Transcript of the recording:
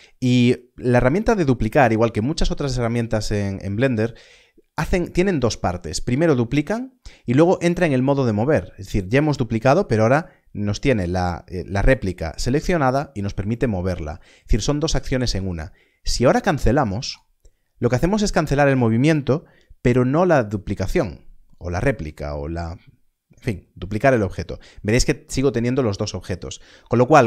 Y la herramienta de duplicar, igual que muchas otras herramientas en Blender, tienen dos partes. Primero duplican y luego entra en el modo de mover. Es decir, ya hemos duplicado, pero ahora nos tiene la réplica seleccionada y nos permite moverla. Es decir, son dos acciones en una. Si ahora cancelamos, lo que hacemos es cancelar el movimiento, pero no la duplicación, o la réplica, o en fin, duplicar el objeto. Veréis que sigo teniendo los dos objetos. Con lo cual,